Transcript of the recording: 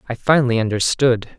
I finally understood.